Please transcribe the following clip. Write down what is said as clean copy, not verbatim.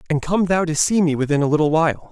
and come thou to see me within a little while.